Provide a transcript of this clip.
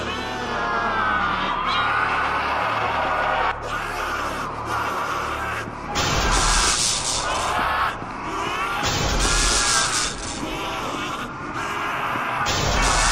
(no speech)